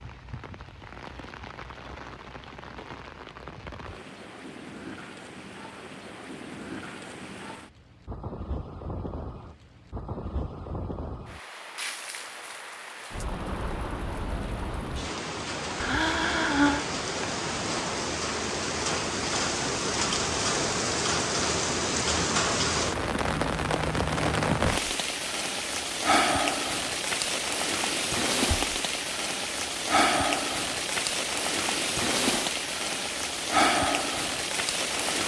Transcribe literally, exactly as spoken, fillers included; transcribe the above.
(no speech)